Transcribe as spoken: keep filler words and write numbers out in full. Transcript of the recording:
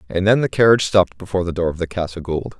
And then the carriage stopped before the door of the Casa Gould.